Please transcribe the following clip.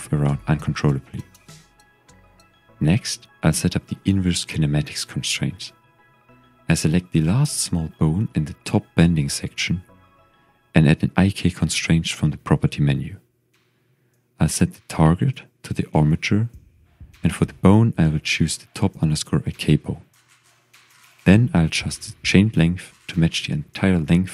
around uncontrollably. Next, I'll set up the inverse kinematics constraints. I select the last small bone in the top bending section and add an IK constraint from the property menu. I'll set the target to the armature, and for the bone I will choose the top_IK bone. Then I'll adjust the chain length to match the entire length